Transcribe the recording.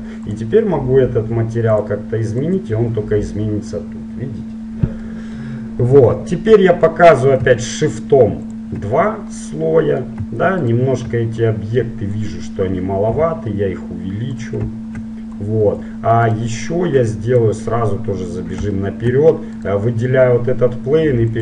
И теперь могу этот материал как-то изменить, и он только изменится тут, видите? Вот, теперь я показываю опять шифтом 2 слоя, да, немножко эти объекты вижу, что они маловаты, я их увеличу. Вот. А еще я сделаю, сразу тоже забежим наперед, выделяю вот этот плейн и